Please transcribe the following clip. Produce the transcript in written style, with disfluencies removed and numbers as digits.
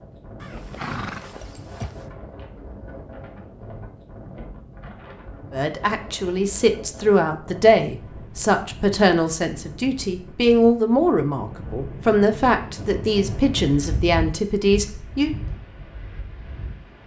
Bird actually sits throughout the day, such paternal sense of duty being all the more remarkable from the fact that these pigeons of the Antipodes